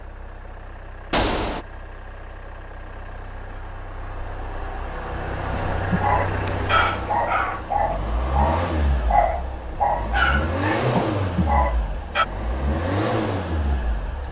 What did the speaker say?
(no speech)